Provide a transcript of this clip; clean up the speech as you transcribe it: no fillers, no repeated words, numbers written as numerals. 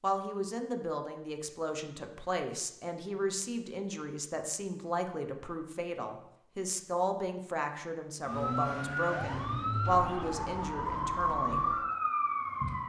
While he was in the building, the explosion took place, and he received injuries that seemed likely to prove fatal, his skull being fractured and several bones broken, while he was injured internally.